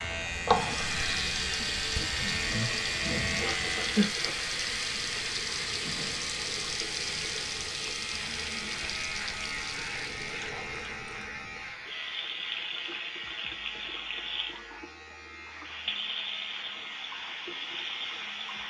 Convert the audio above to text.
(no speech)